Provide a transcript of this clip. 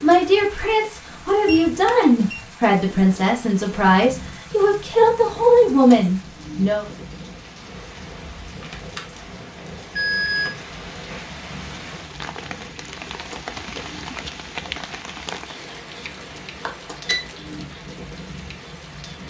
"My dear Prince, what have you done?" cried the princess in surprise. "You have killed the holy woman." "No."